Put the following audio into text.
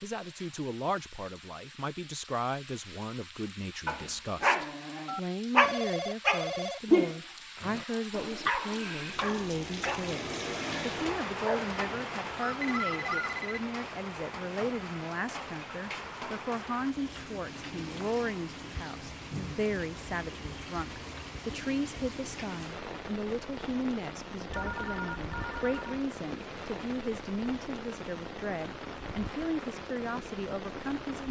His attitude to a large part of life might be described as one of good-natured disgust. Laying my ear therefore against the door, I heard what was plainly a lady's voice. The Queen of the Golden River had hardly made the extraordinary exit related in the last chapter before Hans and Schwartz came roaring into the house, very savagely drunk. The trees hid the sky, and the little human nest was dark around them. Great reason to view his diminutive visitor with dread, and feeling his curiosity overcome his